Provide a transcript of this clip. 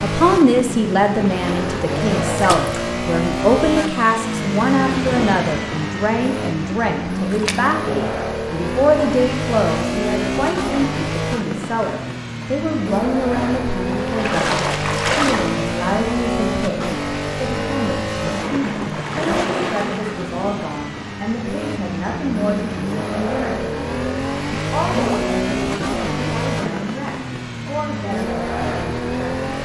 Upon this he led the man into the king's cellar, where he opened the casks one after another, and drank till his back ached. And before the day closed, he had quite emptied the king's cellar. They were running around the town for God, stealing as loudly as they could. But the hamlet was empty. The breakfast was all gone, and the pigs had nothing more to do than dinner. All the way, or better,